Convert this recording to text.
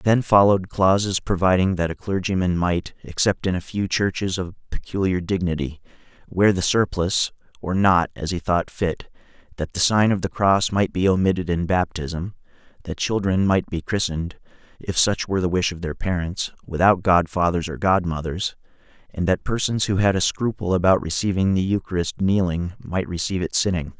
Then followed clauses providing that a clergyman might, except in a few churches of peculiar dignity, wear the surplice, or not, as he thought fit, that the sign of the cross might be omitted in baptism, that children might be christened, if such were the wish of their parents, without godfathers or godmothers, and that persons who had a scruple about receiving the Eucharist kneeling might receive it sitting.